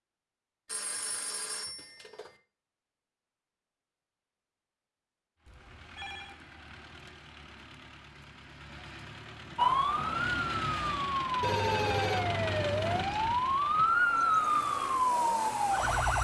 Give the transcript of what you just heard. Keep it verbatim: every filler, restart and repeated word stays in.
(no speech)